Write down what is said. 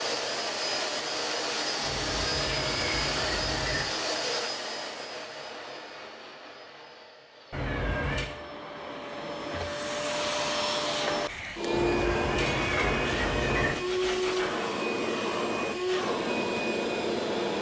(no speech)